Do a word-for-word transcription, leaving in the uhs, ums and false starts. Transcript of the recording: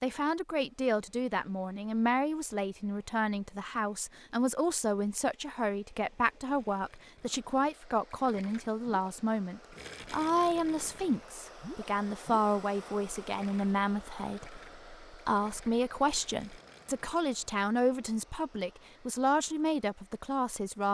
They found a great deal to do that morning, and Mary was late in returning to the house, and was also in such a hurry to get back to her work that she quite forgot Colin until the last moment. "I am the Sphinx," began the faraway voice again in a mammoth head. "Ask me a question." The college town, Overton's public, was largely made up of the classes rather